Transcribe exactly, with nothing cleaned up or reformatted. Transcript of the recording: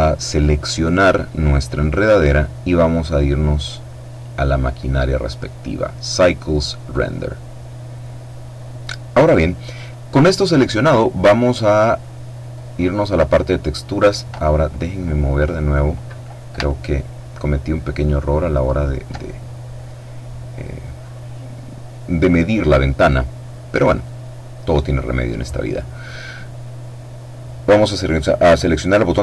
a seleccionar nuestra enredadera y vamos a irnos a la maquinaria respectiva, Cycles Render. Ahora bien, con esto seleccionado vamos a irnos a la parte de texturas. Ahora déjenme mover de nuevo, creo que cometí un pequeño error a la hora de, de, eh, de medir la ventana, pero bueno, todo tiene remedio en esta vida. Vamos a, hacer, a seleccionar el botón